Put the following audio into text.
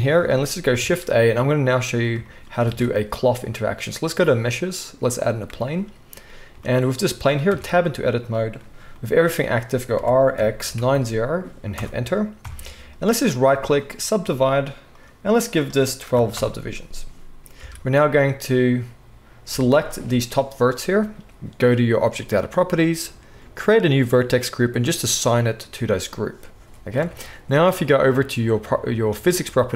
here, and let's just go Shift A, and I'm going to now show you how to do a cloth interaction. So let's go to meshes, let's add in a plane, and with this plane here, tab into edit mode. With everything active, go RX90 and hit enter. And let's just right click, subdivide, and let's give this 12 subdivisions. We're now going to select these top verts here, go to your object data properties, create a new vertex group, and just assign it to this group. Okay. Now if you go over to your physics property,